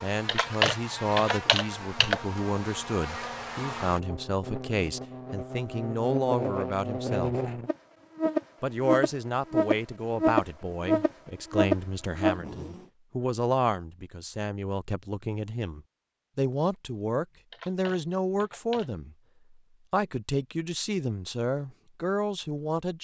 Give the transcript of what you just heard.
and because he saw that these were people who understood, he found himself a case, and thinking no longer about himself. "But yours is not the way to go about it, boy," exclaimed Mr. Hammerton, who was alarmed because Samuel kept looking at him. "They want to work, and there is no work for them. I could take you to see them, sir. Girls who want a